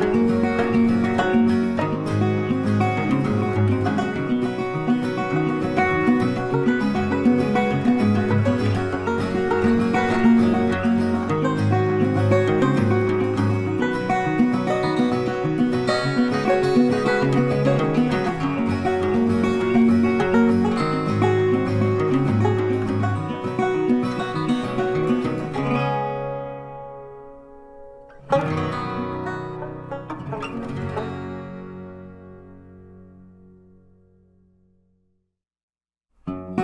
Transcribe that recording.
(no speech)